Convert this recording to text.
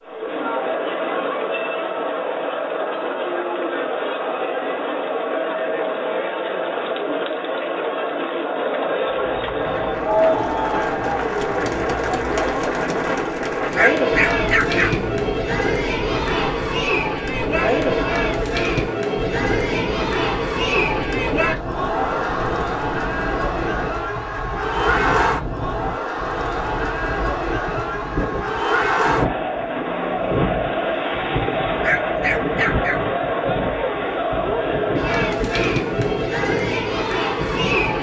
(no speech)